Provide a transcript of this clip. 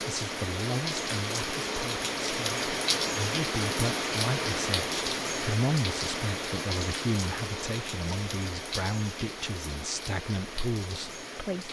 This is the lowest and roughest part of the scale. It would be but lightly searched, for none would suspect that there was a human habitation among these brown ditches and stagnant pools. Please,